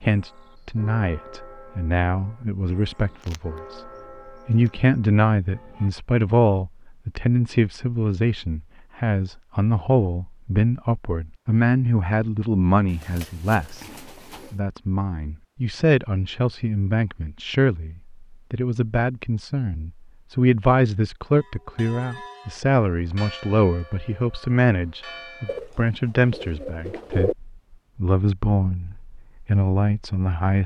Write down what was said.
can't deny it. And now it was a respectful voice. And you can't deny that, in spite of all, the tendency of civilization has, on the whole, been upward. A man who had little money has less. That's mine. You said on Chelsea Embankment, surely, that it was a bad concern, so we advised this clerk to clear out. The salary is much lower, but he hopes to manage a branch of Dempster's Bank. Love is born, and alights on the highest